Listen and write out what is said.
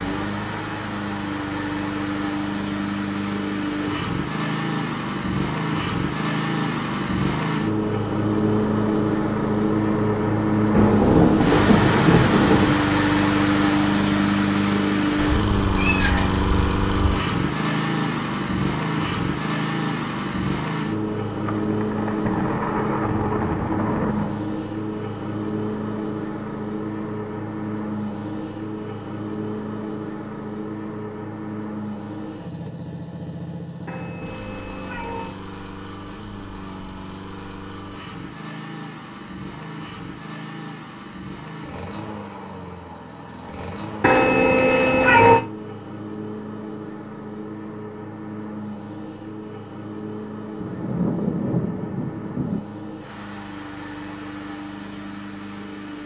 (no speech)